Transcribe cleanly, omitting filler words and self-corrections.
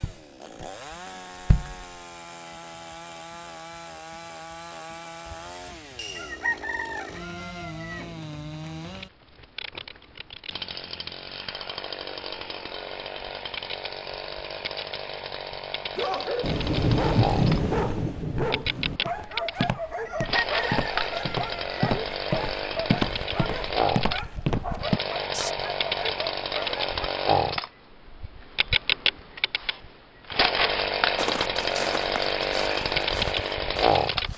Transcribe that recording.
(no speech)